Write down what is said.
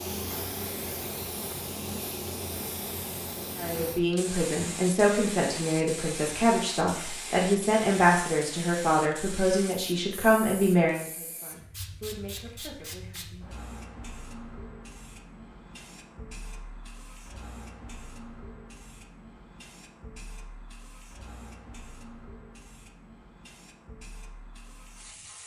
Being in prison, and so consent to marry the Princess Cabbage-Stalk, that he sent ambassadors to her father, proposing that she should come and be married to his son, who would make her perfectly happy.